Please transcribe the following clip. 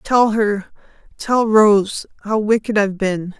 Tell Rose how wicked I've been.